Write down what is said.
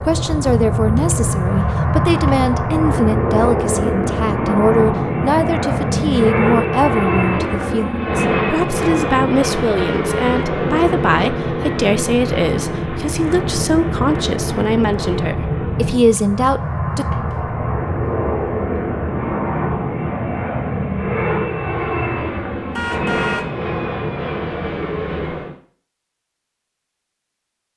Questions are therefore necessary, but they demand infinite delicacy and tact in order neither to fatigue nor ever wound the feelings. Perhaps it is about Miss Williams, and, by the by, I dare say it is, because he looked so conscious when I mentioned her. If he is in doubt,